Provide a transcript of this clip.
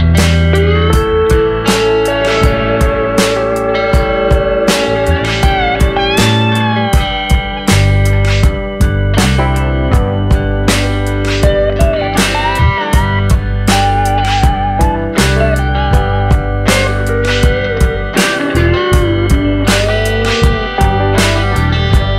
(no speech)